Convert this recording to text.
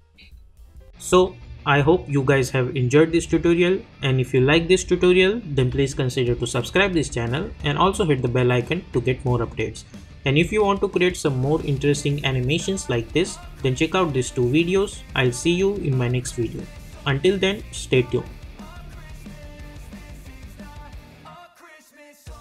So I hope you guys have enjoyed this tutorial, and if you like this tutorial then please consider to subscribe this channel and also hit the bell icon to get more updates. And if you want to create some more interesting animations like this, then check out these 2 videos. I'll see you in my next video. Until then, stay tuned.